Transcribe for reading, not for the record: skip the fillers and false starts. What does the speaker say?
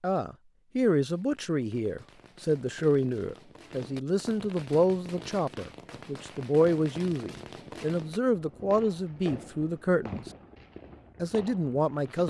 "Ah, here is a butchery here," said the Chourineur, as he listened to the blows of the chopper which the boy was using, and observed the quarters of beef through the curtains. As I didn't want my cousin